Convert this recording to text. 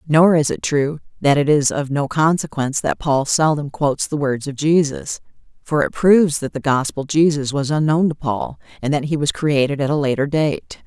Nor is it true that it is of no consequence that Paul seldom quotes the words of Jesus, for it proves that the gospel Jesus was unknown to Paul and that he was created at a later date.